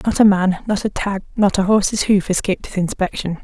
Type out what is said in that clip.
Not a man, not a tag, not a horse's hoof escaped his inspection.